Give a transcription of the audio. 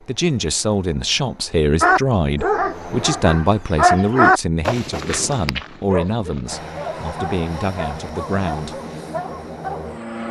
The ginger sold in the shops here is dried, which is done by placing the roots in the heat of the sun or in ovens after being dug out of the ground.